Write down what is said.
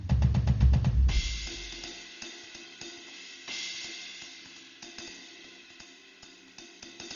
(no speech)